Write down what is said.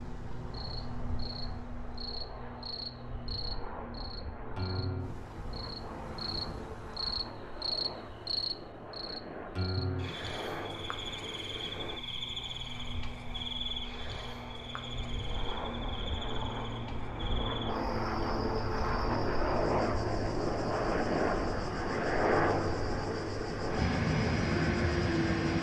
(no speech)